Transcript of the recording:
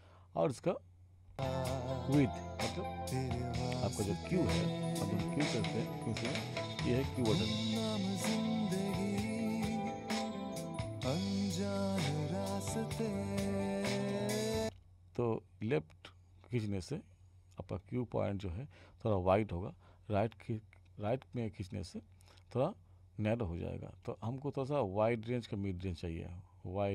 और इसका विथ मतलब आपका जो क्यू है, अब हम क्यू करते हैं क्योंकि ये है क्यू बटन। तो लेफ्ट खींचने से आपका क्यू पॉइंट जो है थोड़ा वाइड होगा, राइट में खींचने से थोड़ा नैरो हो जाएगा। तो हमको थोड़ा सा वाइड रेंज का मिड रेंज चाहिए, वाइड